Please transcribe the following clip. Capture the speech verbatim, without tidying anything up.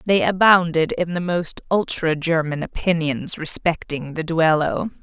They abounded in the most ultra-German opinions respecting the duello.